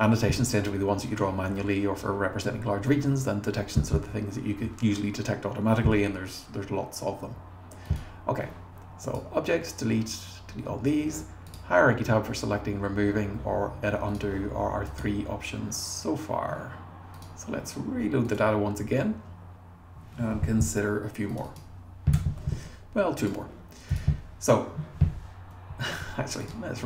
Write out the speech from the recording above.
Annotations tend to be the ones that you draw manually or for representing large regions, and detections are the things that you could usually detect automatically, and there's lots of them. Okay, so objects, delete all these. Hierarchy tab for selecting, removing, or edit undo are our 3 options so far. So let's reload the data once again and consider a few more. Well, 2 more. So actually, let's